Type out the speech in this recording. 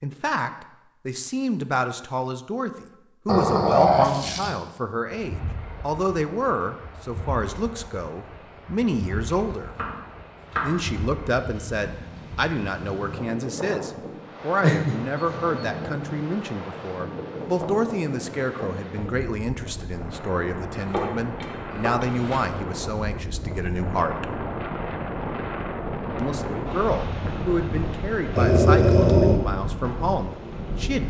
In fact, they seemed about as tall as Dorothy, who was a well-grown child for her age, although they were, so far as looks go, many years older. Then she looked up and said, "I do not know where Kansas is, for I have never heard that country mentioned before." Both Dorothy and the Scarecrow had been greatly interested in the story of the Tin Woodman, and now they knew why he was so anxious to get a new heart. A little girl who had been carried by a cyclone many miles from home. She had